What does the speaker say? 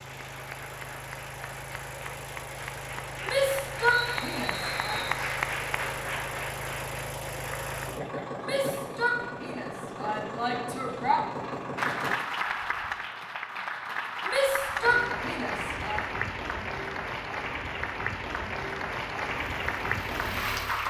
(no speech)